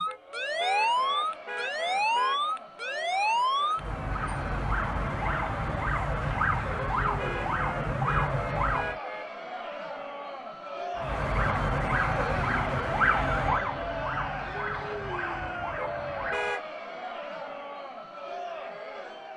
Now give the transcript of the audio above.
(no speech)